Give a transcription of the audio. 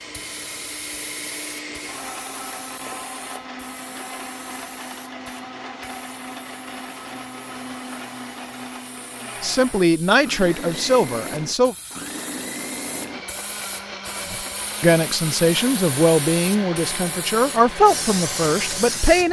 Simply nitrate of silver and organic sensations of well-being or discomfiture are felt from the first, but pain